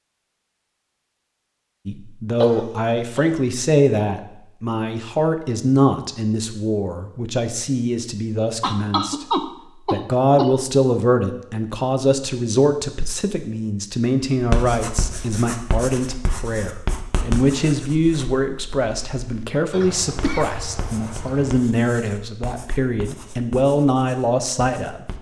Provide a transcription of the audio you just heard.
though I frankly say that my heart is not in this war, which I see is to be thus commenced, that God will still avert it and cause us to resort to pacific means to maintain our rights, is my ardent prayer, in which his views were expressed, has been carefully suppressed in the partisan narratives of that period and well nigh lost sight of.